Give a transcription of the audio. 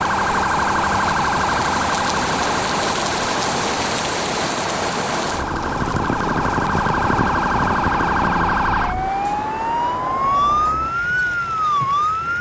(no speech)